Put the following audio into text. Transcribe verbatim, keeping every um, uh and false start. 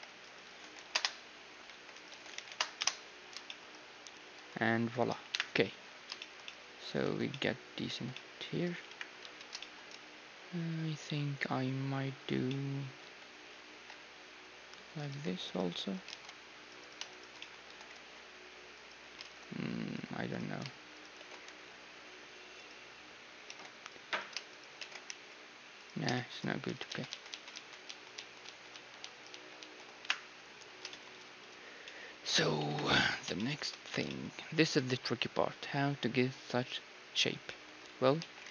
and voila. Okay, so we get decent here. I think I might do like this also. Mm, I don't know. Nah, it's not good. Okay. So the next thing, this is the tricky part, how to get such shape. Well,